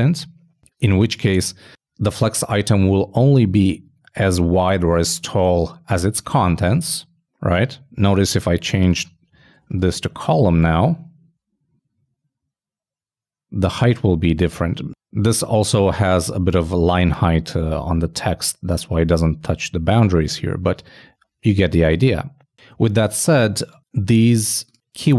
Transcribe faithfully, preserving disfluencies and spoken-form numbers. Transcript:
in which case the flex item will only be as wide or as tall as its contents, right? Notice if I change this to column now, the height will be different. This also has a bit of line height uh, on the text. That's why it doesn't touch the boundaries here, but you get the idea. With that said, these key